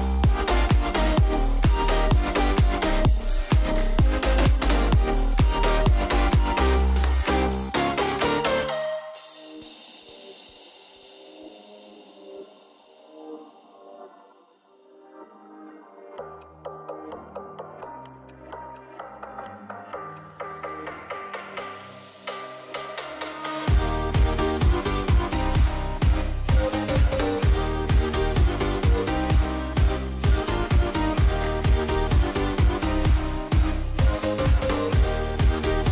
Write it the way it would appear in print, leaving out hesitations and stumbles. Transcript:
(no speech)